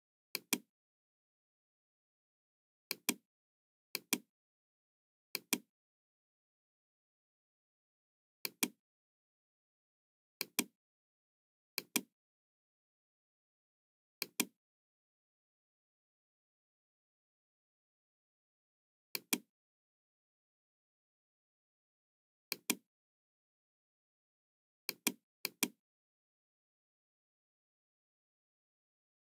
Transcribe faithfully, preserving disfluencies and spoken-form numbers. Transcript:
(no speech)